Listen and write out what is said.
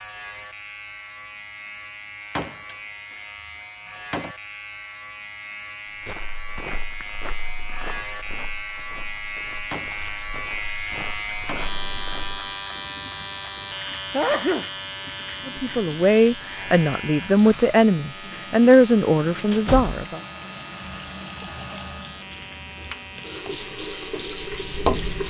Put people away and not leave them with the enemy. And there is an order from the Tsar about